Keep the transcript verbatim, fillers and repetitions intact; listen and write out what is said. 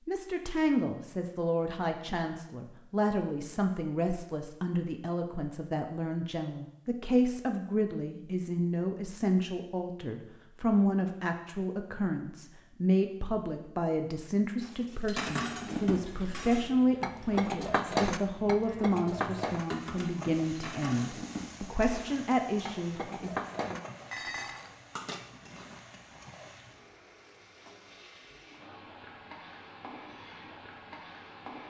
"Mister Tangle," says the Lord High Chancellor, latterly something restless under the eloquence of that learned general, "the case of Gridley is in no essential altered from one of actual occurrence, made public by a disinterested person who was professionally acquainted with the whole of the monstrous wrong from beginning to end. The question at issue is..."